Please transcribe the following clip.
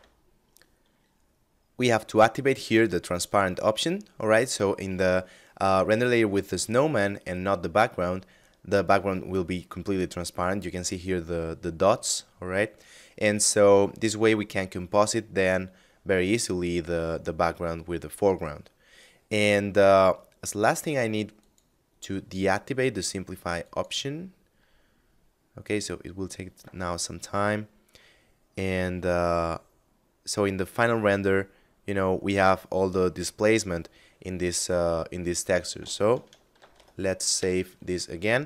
we have to activate here the transparent option. Alright, so in the render layer with the snowman and not the background will be completely transparent. You can see here the dots, alright, and so this way we can composite then very easily the background with the foreground. And as last thing, I need to deactivate the simplify option. Okay, so it will take now some time, and so in the final render, you know, we have all the displacement in this texture. So let's save this again,